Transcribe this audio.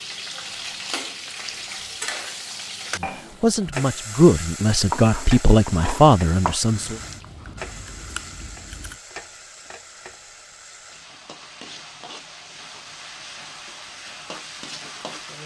Wasn't much good unless it got people like my father under some sort of...